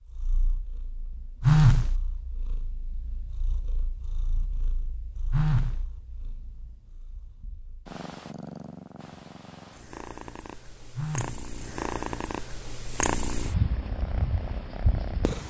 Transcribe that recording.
(no speech)